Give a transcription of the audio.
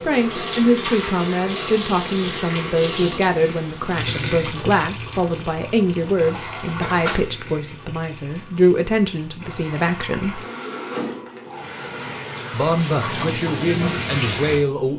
Frank and his 3 comrades stood talking with some of those who had gathered when the crash of broken glass, followed by angry words in the high-pitched voice of the miser, drew attention to the scene of action. Banba, switch your wind and wail, O